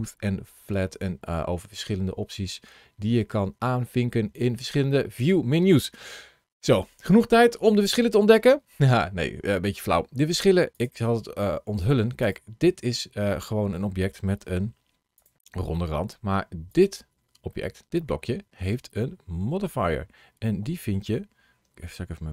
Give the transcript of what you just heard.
en flat en over verschillende opties die je kan aanvinken in verschillende view menus. Zo, genoeg tijd om de verschillen te ontdekken? Ja, nee, een beetje flauw. De verschillen, ik zal het onthullen. Kijk, dit is gewoon een object met een ronde rand. Maar dit object, dit blokje, heeft een modifier. En die vind je... Zal ik even